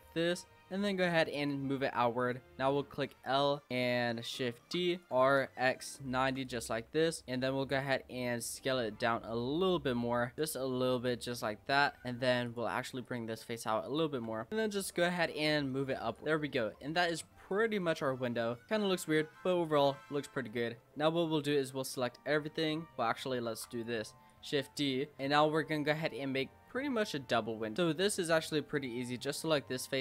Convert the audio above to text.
this, and then go ahead and move it outward. Now we'll click L and Shift D, RX 90, just like this, and then we'll go ahead and scale it down a little bit more, just a little bit, just like that, and then we'll actually bring this face out a little bit more, and then just go ahead and move it up. There we go, and that is pretty much our window. Kind of looks weird, but overall looks pretty good. Now what we'll do is we'll select everything. Well, actually, let's do this, Shift D, and now we're gonna go ahead and make pretty much a double window. So this is actually pretty easy. Just select this face